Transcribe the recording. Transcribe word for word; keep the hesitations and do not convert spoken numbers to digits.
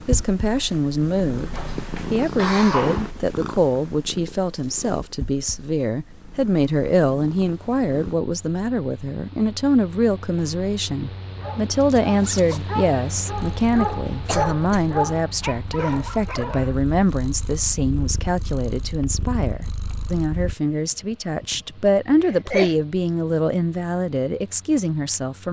His compassion was moved. He apprehended that the cold, which he felt himself to be severe, had made her ill, and he inquired what was the matter with her, in a tone of real commiseration. Matilda answered yes, mechanically, for her mind was abstracted and affected by the remembrance this scene was calculated to inspire, holding out her fingers to be touched, but, under the plea of being a little invalided, excusing herself from